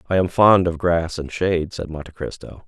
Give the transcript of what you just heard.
"I am fond of grass and shade," said Monte Cristo.